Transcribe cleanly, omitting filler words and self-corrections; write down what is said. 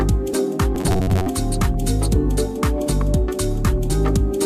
(no speech)